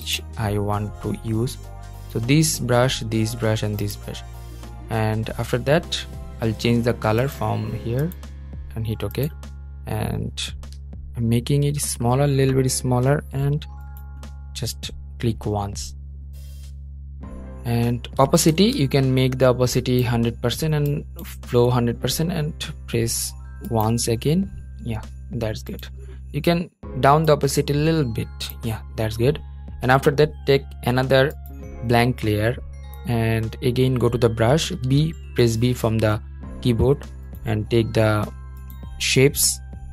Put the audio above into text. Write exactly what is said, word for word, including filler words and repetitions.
which I want to use. So this brush, this brush and this brush, and after that I'll change the color from here and hit OK, and I'm making it smaller, a little bit smaller, and just click once. And opacity, you can make the opacity one hundred percent and flow one hundred percent and press once again. Yeah, that's good. You can down the opacity a little bit. Yeah, that's good. And after that, take another blank layer and again go to the brush, B, press B from the keyboard and take the shapes